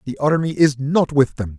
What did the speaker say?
The army is not with them.